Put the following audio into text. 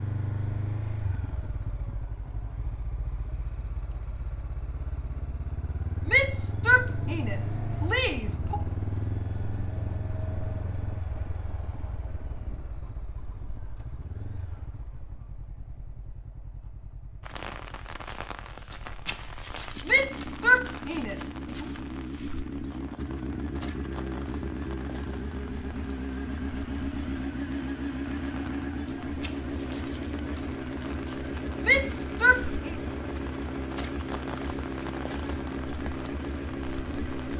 Mr. Penis, please. Mr. Penis.